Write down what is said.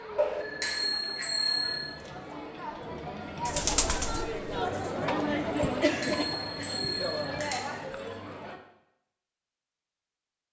(no speech)